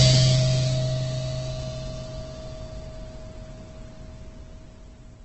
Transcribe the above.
(no speech)